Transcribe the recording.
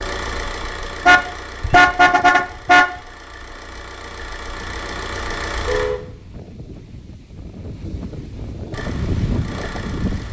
(no speech)